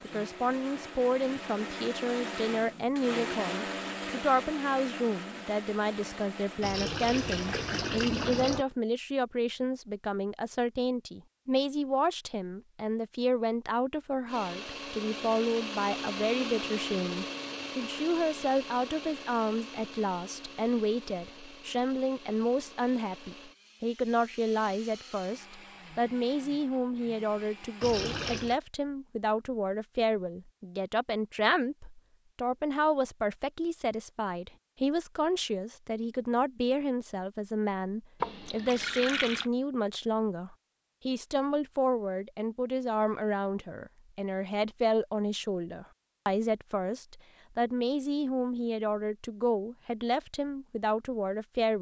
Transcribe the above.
The correspondents poured in from theatre, dinner, and music hall to Torpenhow's room that they might discuss their plan of camping in the event of military operations becoming a certainty. Maisie watched him, and the fear went out of her heart, to be followed by a very bitter shame. She drew herself out of his arms at last, and waited, trembling and most unhappy. He could not realize at first that Maisie, whom he had ordered to go, had left him without a word of farewell. Get up and tramp! Torpenhow was perfectly satisfied. He was conscious that he could not bear himself as a man if the strain continued much longer. He stumbled forward and put his arm around her, and her head fell on his shoulder. At first that Maisie, whom he had ordered to go, had left him without a word of farewell.